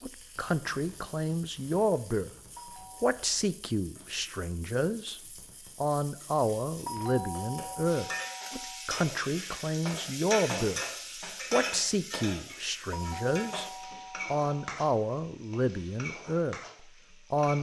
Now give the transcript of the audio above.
What country claims your birth? What seek you, strangers, on our Libyan earth? What country claims your birth? What seek you, strangers, on our Libyan earth? On